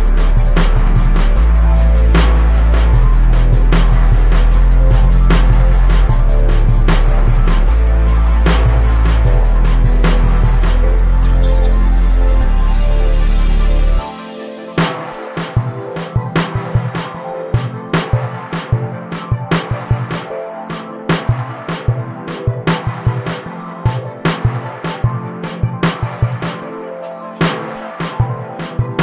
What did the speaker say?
(no speech)